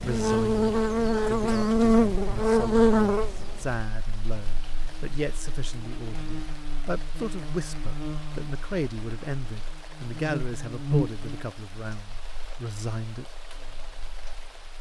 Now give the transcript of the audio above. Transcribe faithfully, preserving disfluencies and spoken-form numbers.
resigning, sad and low, but yet sufficiently audible. A sort of whisper that Macready would have envied, and the galleries have applauded with a couple of rounds. Resigned it.